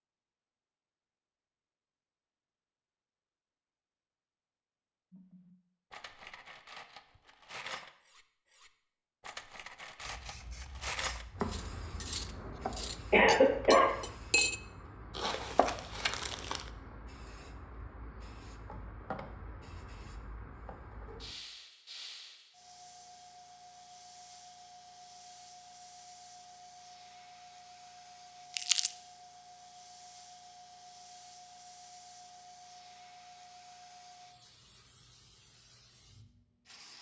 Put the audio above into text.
(no speech)